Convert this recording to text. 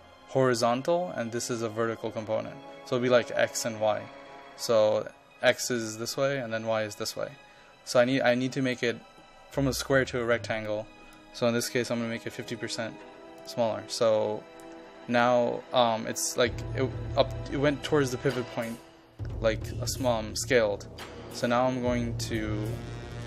horizontal and this is a vertical component. So it'll be like X and Y. So X is this way and then Y is this way. So I need to make it from a square to a rectangle. So in this case I'm going to make it 50% smaller. So now it's like it went towards the pivot point like a small scaled. So now I'm going to